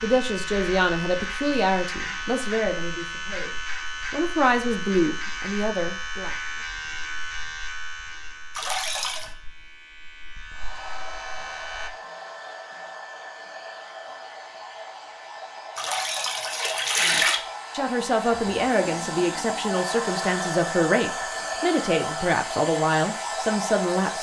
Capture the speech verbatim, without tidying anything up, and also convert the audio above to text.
Fidetius Josiana had a peculiarity, less rare than would be supposed. One of her eyes was blue, and the other black. Shut herself up in the arrogance of the exceptional circumstances of her rank, meditating, perhaps, all the while, some sudden lapse